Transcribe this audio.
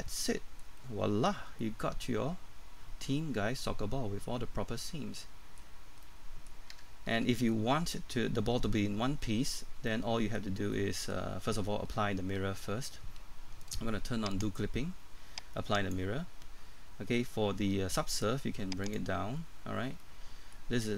That's it. Voila, you got your Team Guy soccer ball with all the proper seams. And if you want the ball to be in one piece, then all you have to do is first of all apply the mirror first. I'm going to turn on do clipping, apply the mirror. Okay, for the subsurf you can bring it down. Alright, this is